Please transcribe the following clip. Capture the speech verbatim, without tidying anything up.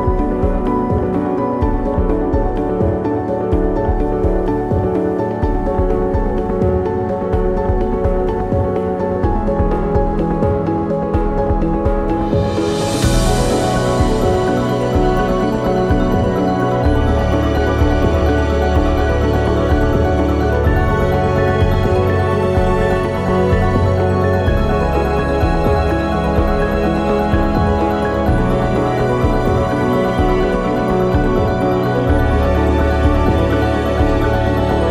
(no speech)